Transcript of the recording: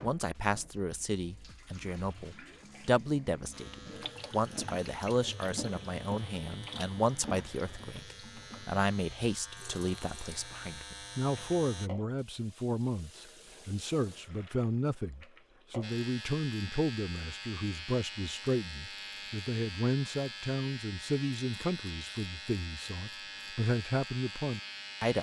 Once I passed through a city, Adrianople, doubly devastated, once by the hellish arson of my own hand, and once by the earthquake, and I made haste to leave that place behind me. Now 4 of them were absent 4 months, and searched but found nothing. So they returned and told their master, whose breast was straitened, that they had ransacked towns and cities and countries for the thing he sought, but had happened upon Ida,